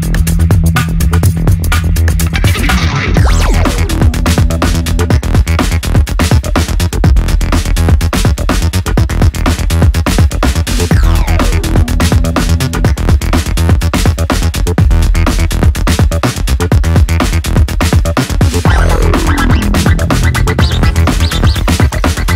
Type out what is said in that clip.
(no speech)